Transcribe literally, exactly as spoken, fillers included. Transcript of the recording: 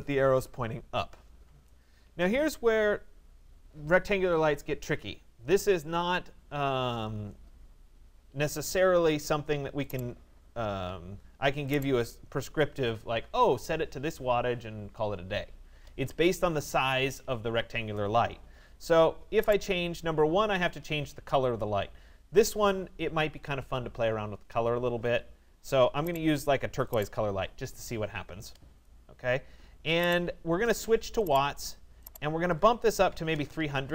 the arrows pointing up. Now here's where rectangular lights get tricky. This is not um, necessarily something that we can, um, I can give you a prescriptive, like, oh, set it to this wattage and call it a day. It's based on the size of the rectangular light. So if I change, number one, I have to change the color of the light. This one, it might be kind of fun to play around with the color a little bit. So I'm going to use like a turquoise color light just to see what happens. Okay? And we're going to switch to watts, and we're going to bump this up to maybe three hundred.